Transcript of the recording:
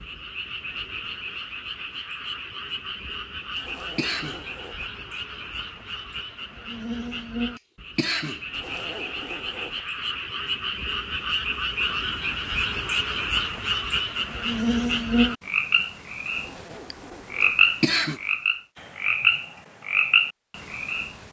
(no speech)